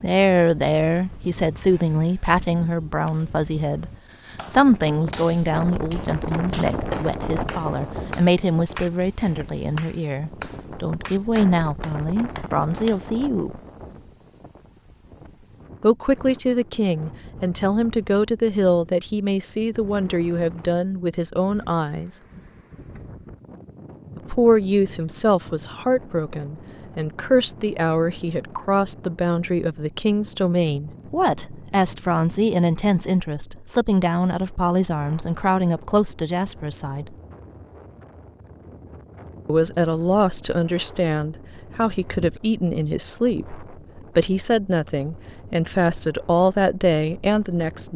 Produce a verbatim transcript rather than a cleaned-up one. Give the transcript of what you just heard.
There, there, he said soothingly, patting her brown fuzzy head. Something was going down the old gentleman's neck that wet his collar, and made him whisper very tenderly in her ear, "Don't give way now, Polly. Phronsie will see you." "Go quickly to the king, and tell him to go to the hill, that he may see the wonder you have done with his own eyes." The poor youth himself was heartbroken, and cursed the hour he had crossed the boundary of the king's domain. "What?" asked Phronsie in intense interest, slipping down out of Polly's arms and crowding up close to Jasper's side. He was at a loss to understand how he could have eaten in his sleep, but he said nothing, and fasted all that day and the next